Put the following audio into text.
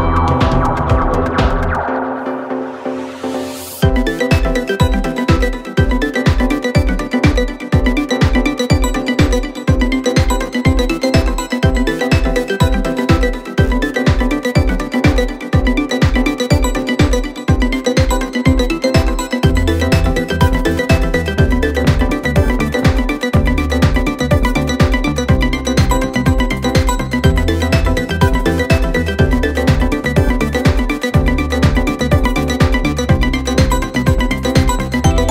(no speech)